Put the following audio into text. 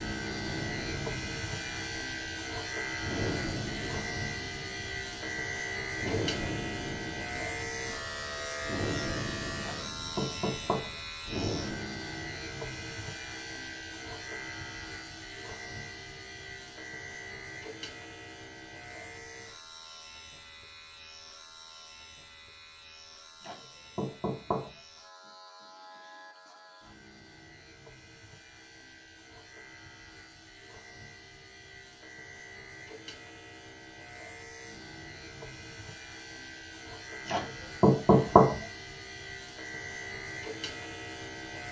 (no speech)